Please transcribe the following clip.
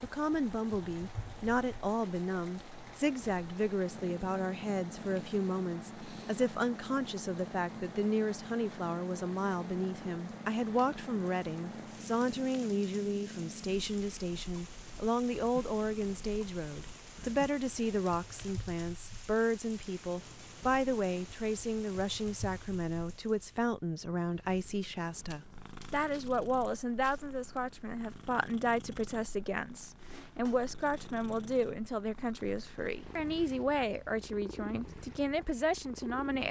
A common bumblebee, not at all benumbed, zigzagged vigorously about our heads for a few moments, as if unconscious of the fact that the nearest honey flower was a mile beneath him. I had walked from Reading, sauntering leisurely from station to station along the old Oregon stage road, the better to see the rocks and plants, birds and people, by the way tracing the rushing Sacramento to its fountains around icy Shasta. That is what Wallace and thousands of Scotchmen have fought and died to protest against, and what Scotchmen will do until their country is free. "An easy way," Archie rejoined, "to gain in possession to nominate